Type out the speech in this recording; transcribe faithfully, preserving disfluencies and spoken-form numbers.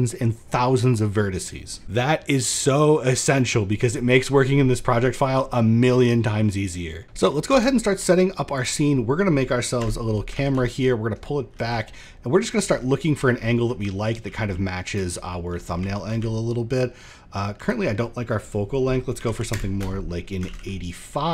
and thousands of vertices. That is so essential because it makes working in this project file a million times easier. So let's go ahead and start setting up our scene. We're gonna make ourselves a little camera here. We're gonna pull it back and we're just gonna start looking for an angle that we like that kind of matches our thumbnail angle a little bit. Uh, currently I don't like our focal length. Let's go for something more like an eighty-five.